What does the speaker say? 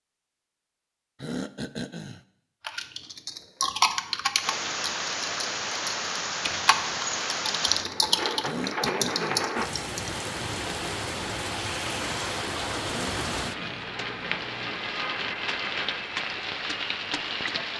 (no speech)